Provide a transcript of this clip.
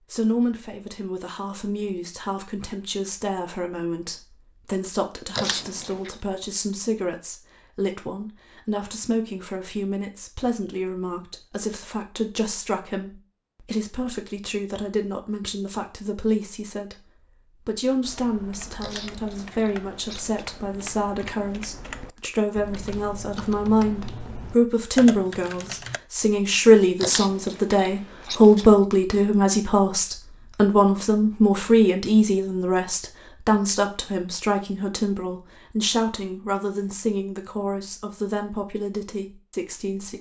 Sir Norman favoured him with a half amused, half contemptuous stare for a moment, then stopped at a huckster's stall to purchase some cigarettes, lit one, and after smoking for a few minutes, pleasantly remarked, as if the fact had just struck him: "It is perfectly true that I did not mention the fact to the police," he said, "but you understand, Mr. Tarling, that I was very much upset by the sad occurrence, which drove everything else out of my mind. A group of timbrel girls, singing shrilly the songs of the day, called boldly to him as he passed, and one of them, more free and easy than the rest, danced up to him, striking her timbrel, and shouting rather than singing the chorus of the then popular ditty, 1616.